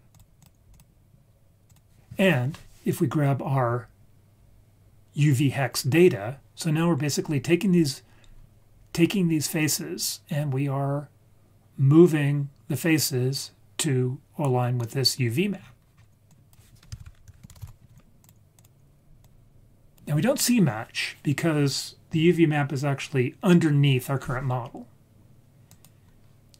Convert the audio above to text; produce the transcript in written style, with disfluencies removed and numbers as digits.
And if we grab our UV hex data, so now we're basically taking these faces and we are moving the faces to align with this UV map. Now we don't see much because the UV map is actually underneath our current model.